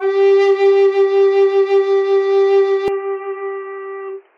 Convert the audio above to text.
(no speech)